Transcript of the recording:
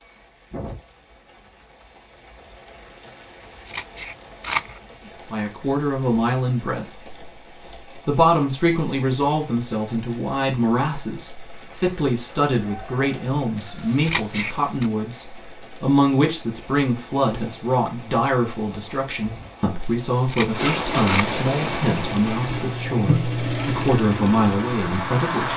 by a quarter of a mile in breadth. The bottoms frequently resolve themselves into wide morasses, thickly studded with great elms, maples, and cottonwoods, among which the spring flood has wrought direful destruction. We saw for the first time a small tent on the opposite shore, a quarter of a mile away, in front of which